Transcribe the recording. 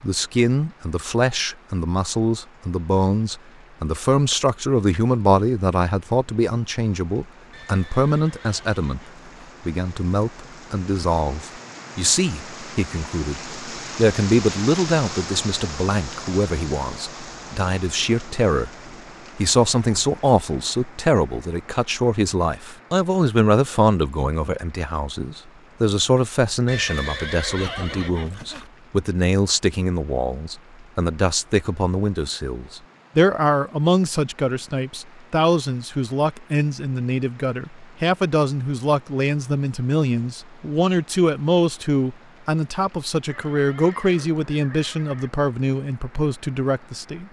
The skin and the flesh and the muscles and the bones and the firm structure of the human body that I had thought to be unchangeable and permanent as adamant began to melt and dissolve. "You see," he concluded, "there can be but little doubt that this Mr. Blank, whoever he was, died of sheer terror. He saw something so awful, so terrible, that it cut short his life. I've always been rather fond of going over empty houses. There's a sort of fascination about the desolate, empty rooms, with the nails sticking in the walls, and the dust thick upon the windowsills. There are, among such gutter snipes, thousands whose luck ends in the native gutter, half a dozen whose luck lands them into millions, one or two at most who, on the top of such a career, go crazy with the ambition of the parvenu and propose to direct the state.